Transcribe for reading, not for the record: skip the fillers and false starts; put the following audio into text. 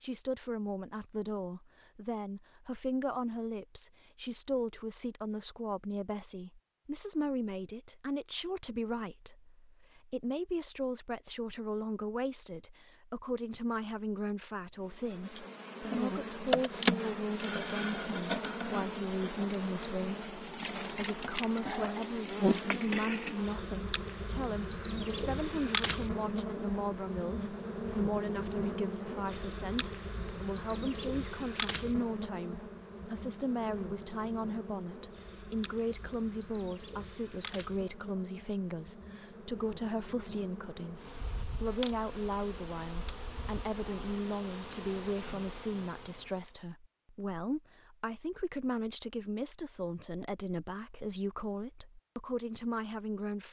She stood for a moment at the door. Then, her finger on her lips, she stole to a seat on the squab near Bessie. "Mrs. Murray made it, and it's sure to be right. It may be a straw's breadth shorter or longer waisted, according to my having grown fat or thin." But Margaret's whole soul rose up against him while he reasoned in this way, as if commerce were everything and humanity nothing. "Tell him, the 700 will come watching at the Marlborough Mills the morning after he gives the 5%, and will help him fill his contract in no time." Her sister Mary was tying on her bonnet, in great clumsy bows as suited her great clumsy fingers, to go to her fustian cutting, blubbering out loud the while, and evidently longing to be away from a scene that distressed her. "Well, I think we could manage to give Mr. Thornton a dinner back, as you call it, according to my having grown